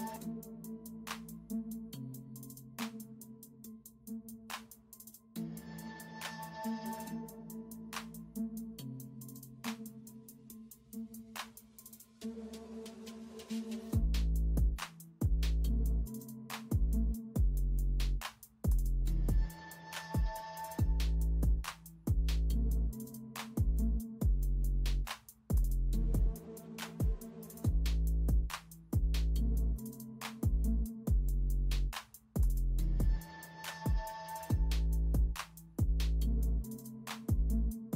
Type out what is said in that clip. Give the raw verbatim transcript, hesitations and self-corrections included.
(no speech)